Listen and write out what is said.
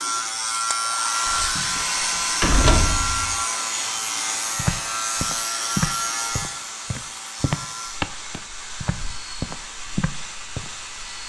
(no speech)